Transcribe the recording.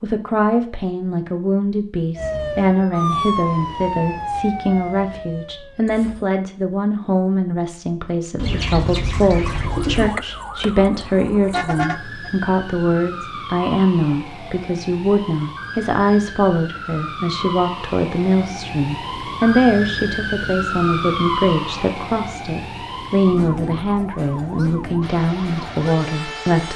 With a cry of pain like a wounded beast, Anna ran hither and thither, seeking a refuge, and then fled to the one home and resting place of her troubled soul, the church. She bent her ear to them, and caught the words, "I am not, because you would not." His eyes followed her as she walked toward the millstream, and there she took her place on the wooden bridge that crossed it, leaning over the handrail and looking down into the water, left